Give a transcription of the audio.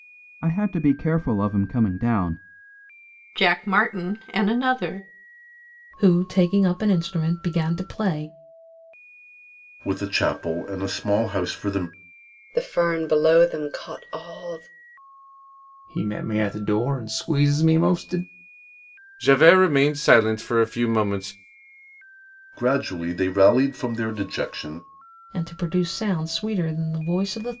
I had to be careful of him coming down. Jack Martin and another, who, taking up an instrument, began to play. With a chapel and a small house for them. The fern below them caught all. He met me at the door and squeezes me most. Javert remained silent for a few moments. Gradually they rallied from their dejection, and to produce sounds sweeter than the voice of the